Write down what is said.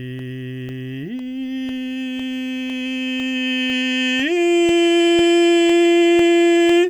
(no speech)